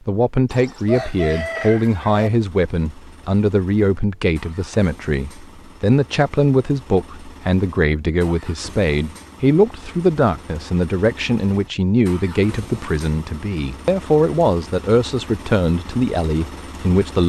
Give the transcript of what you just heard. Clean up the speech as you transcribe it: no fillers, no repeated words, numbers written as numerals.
The wapentake reappeared, holding high his weapon, under the reopened gate of the cemetery. Then the chaplain with his book, and the gravedigger with his spade. He looked through the darkness in the direction in which he knew the gate of the prison to be. Therefore it was that Ursus returned to the alley in which the